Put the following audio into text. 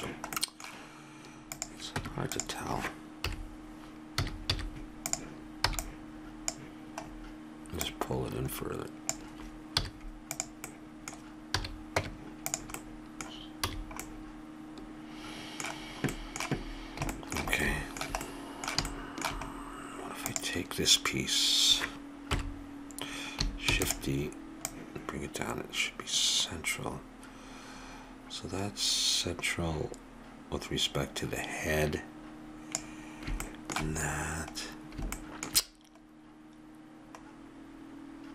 It's hard to tell. Just pull it in further. Okay. What if I take this piece, Shift D, bring it down? It should be central. So that's central with respect to the head, and that